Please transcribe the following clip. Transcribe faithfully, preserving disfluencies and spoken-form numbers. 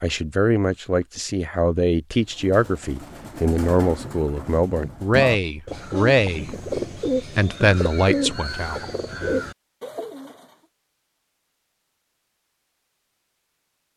I should very much like to see how they teach geography in the normal school of Melbourne. Ray, Ray. And then the lights went out.